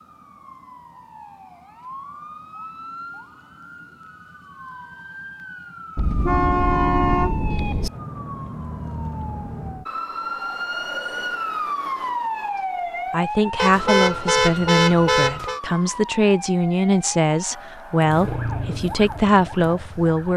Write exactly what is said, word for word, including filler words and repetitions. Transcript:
I think half a loaf is better than no bread. Comes the trades union and says, well, if you take the half loaf, we'll work.